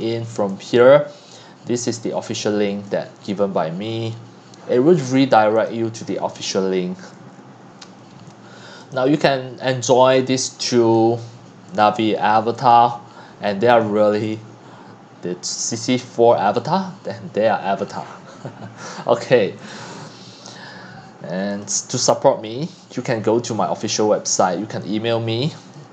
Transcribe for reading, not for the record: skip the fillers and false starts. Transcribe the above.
in from here. This is the official link that given by me. It would redirect you to the official link. Now you can enjoy these two Navi avatar, and they are really the CC4 avatar, then they are avatar. Okay, and to support me, you can go to my official website. You can email me